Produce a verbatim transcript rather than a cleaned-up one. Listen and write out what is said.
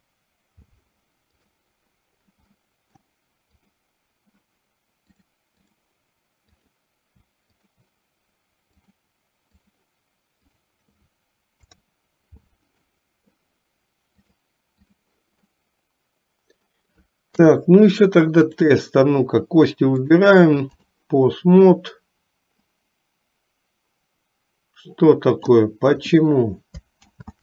Так, ну еще тогда тест. А ну-ка, кости выбираем. Постмод. Что такое? Почему?